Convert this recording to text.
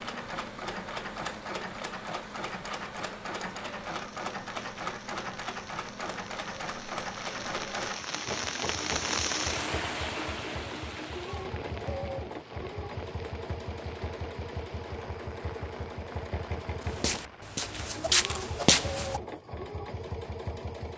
(no speech)